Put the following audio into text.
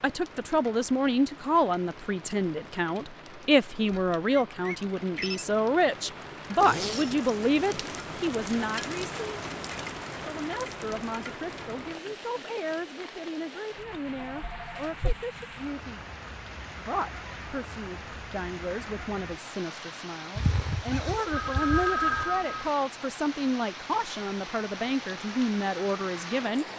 I took the trouble this morning to call on the pretended Count. If he were a real Count, he wouldn't be so rich. But, would you believe it? He was not received. So the master of Monte Cristo gives himself airs befitting a great millionaire or a capricious beauty. But, pursued Danglars with one of his sinister smiles, an order for unlimited credit calls for something like caution on the part of the banker to whom that order is given.